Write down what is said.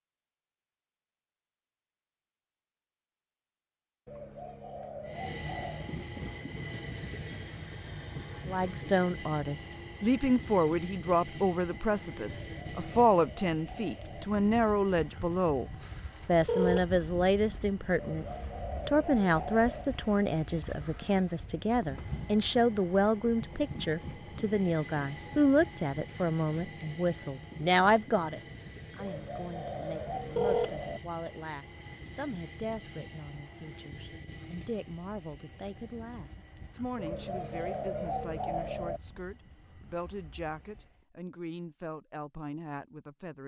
Flagstone artist. Leaping forward, he dropped over the precipice, a fall of 10 feet, to a narrow ledge below. Specimen of his latest impertinence. Torpenhow thrust the torn edges of the canvas together and showed the well-groomed picture to the Nilghai, who looked at it for a moment and whistled. "Now I've got it. I am going to make the most of it while it lasts." Some had death written on their features, and Dick marveled if they could laugh. This morning she was very businesslike in her short skirt, belted jacket, and green felt alpine hat with a feather